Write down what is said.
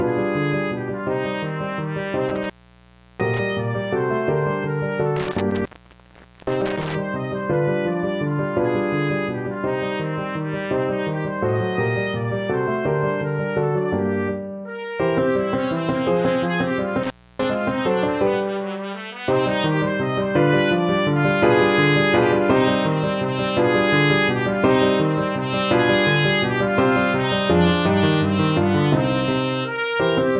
(no speech)